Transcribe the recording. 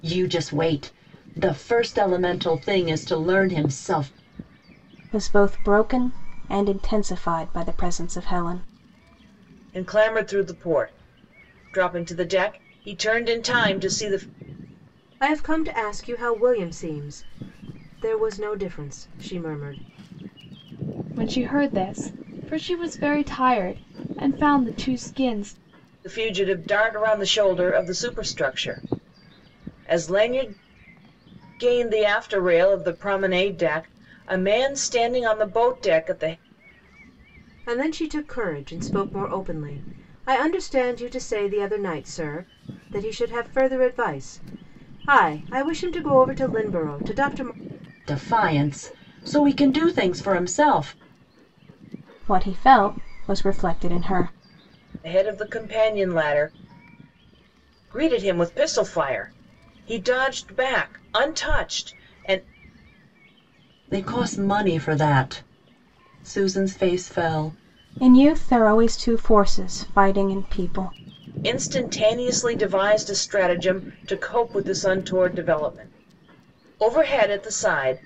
You just wait. The first elemental thing is to learn himself." Was both broken and intensified by the presence of Helen. And clambered through the port. Dropping to the deck, he turned in time to see the... "I have come to ask you how William seems. There was no difference," she murmured. When she heard this, for she was very tired, and found the two skins, the fugitive dart around the shoulder of the superstructure. As Lanyard gained the after rail of the promenade deck, a man standing on the boat deck at the... And then she took courage and spoke more openly. "I understand you to say the other night, sir, that he should have further advice. I wish him to go over to Lynnborough, to Dr. Defiance, so he can do things for himself." What he felt was reflected in her. The head of the companion ladder greeted him with pistol fire. He dodged back, untouched, and... "They cost money for that." Susan's face fell. In youth there are always two forces fighting in people. Instantaneously devised a stratagem to cope with this untoward development. Overhead at the side,